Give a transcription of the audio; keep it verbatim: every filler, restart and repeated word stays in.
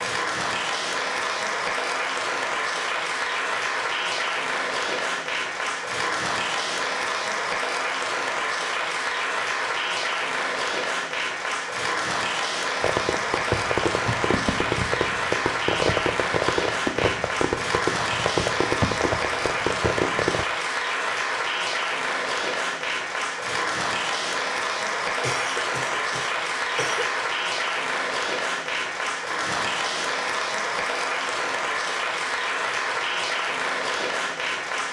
(no speech)